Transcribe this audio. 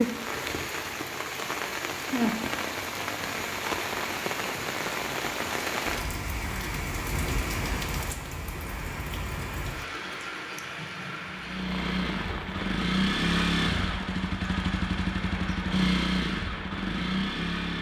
(no speech)